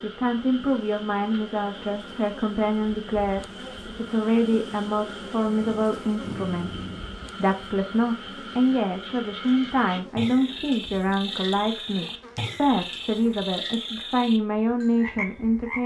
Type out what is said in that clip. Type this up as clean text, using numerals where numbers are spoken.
"You can't improve your mind, Miss Archer," her companion declared. "It's already a most formidable instrument." "Doubtless not. And yet, at the same time, I don't think your uncle likes me." "Perhaps," said Isabel, "I should find in my own nation entertainment